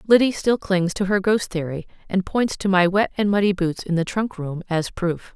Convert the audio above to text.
Liddy still clings to her ghost theory and points to my wet and muddy boots in the trunk room as proof.